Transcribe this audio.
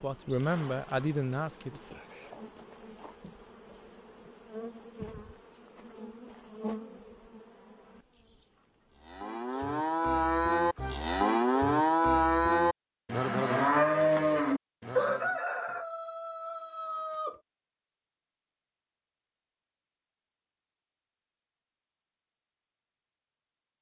But remember, I didn't ask it.